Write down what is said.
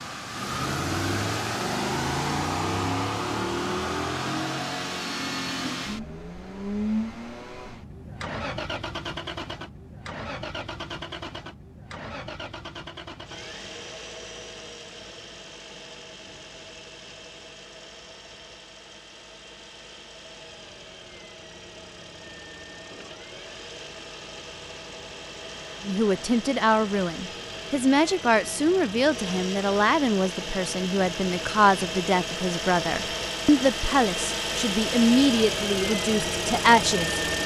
Who attempted our ruin. His magic art soon revealed to him that Aladdin was the person who had been the cause of the death of his brother, and the palace should be immediately reduced to ashes.